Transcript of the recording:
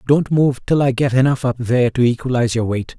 Don't move till I get enough up there to equalize your weight.